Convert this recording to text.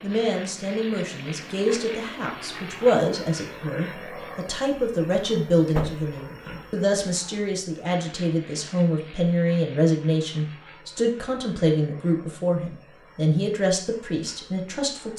The man, standing motionless, gazed at the house, which was, as it were, a type of the wretched buildings of the neighborhood. Who thus mysteriously agitated this home of penury and resignation, stood contemplating the group before him. Then he addressed the priest in a trustful